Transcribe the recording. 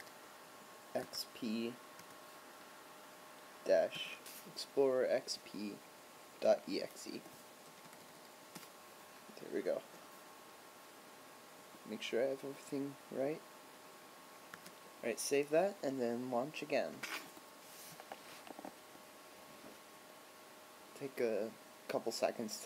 xp-explorer-xp.exe. There we go. Make sure I have everything right. Alright, save that and then launch again. Take a couple seconds